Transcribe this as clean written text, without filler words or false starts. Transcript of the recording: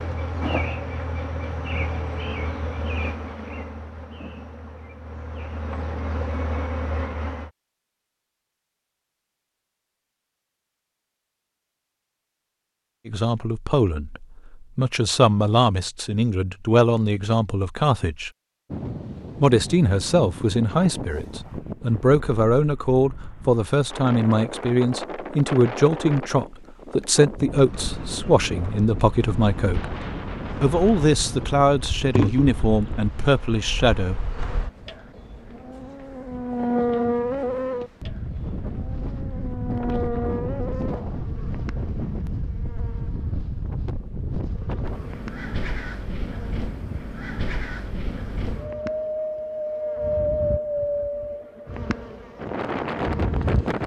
Example of Poland, much as some alarmists in England dwell on the example of Carthage. Modestine herself was in high spirits, and broke of her own accord, for the first time in my experience, into a jolting trot that sent the oats swashing in the pocket of my coat. Over all this the clouds shed a uniform and purplish shadow.